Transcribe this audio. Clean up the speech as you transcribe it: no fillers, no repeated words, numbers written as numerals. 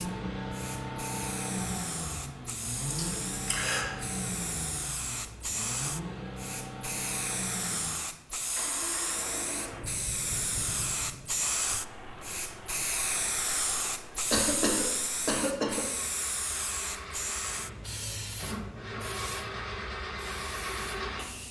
(no speech)